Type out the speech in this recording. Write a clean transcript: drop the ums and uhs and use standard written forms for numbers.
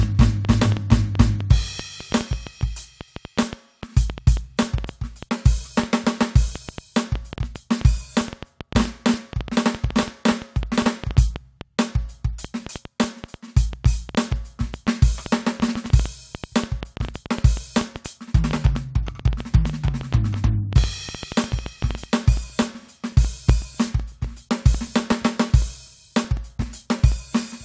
(no speech)